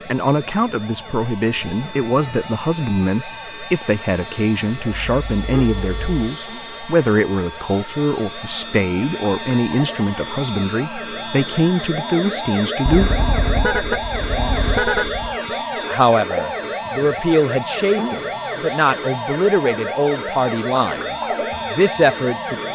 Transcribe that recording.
And on account of this prohibition, it was that the husbandmen, if they had occasion to sharpen any of their tools, whether it were the coulter or the spade or any instrument of husbandry, they came to the Philistines to do it. However, the repeal had shaken, but not obliterated old party lines. This effort succeeded.